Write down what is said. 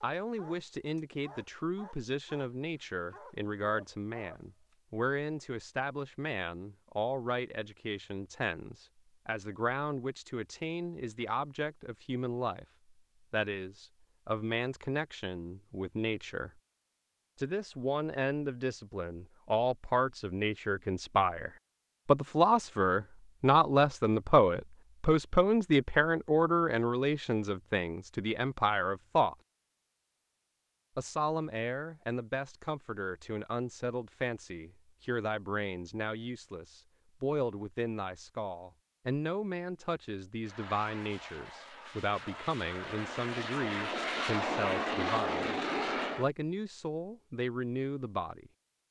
I only wish to indicate the true position of nature in regard to man, wherein to establish man all right education tends, as the ground which to attain is the object of human life, that is, of man's connection with nature. To this one end of discipline all parts of nature conspire. But the philosopher, not less than the poet, postpones the apparent order and relations of things to the empire of thought. A solemn air and the best comforter to an unsettled fancy cure thy brains, now useless, boiled within thy skull. And no man touches these divine natures without becoming, in some degree, himself divine. Like a new soul, they renew the body.